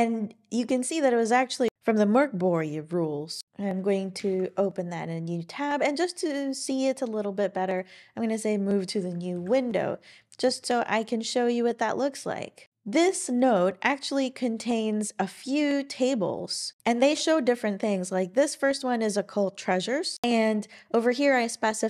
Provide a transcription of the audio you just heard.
And you can see that it was actually from the Merkborg rules. I'm going to open that in a new tab, and just to see it a little bit better, I'm going to say move to the new window, just so I can show you what that looks like. This node actually contains a few tables, and they show different things. Like this first one is occult treasures, and over here I specify